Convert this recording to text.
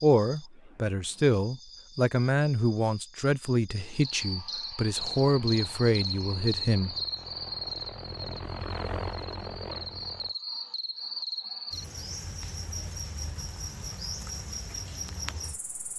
Or, better still, like a man who wants dreadfully to hit you, but is horribly afraid you will hit him.